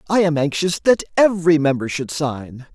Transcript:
I am anxious that every member should sign.